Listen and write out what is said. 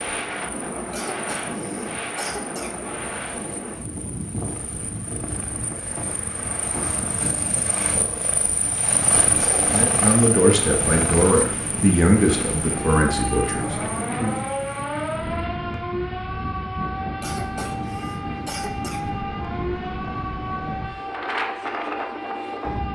On the doorstep by Dora, the youngest of the Florenzi butchers.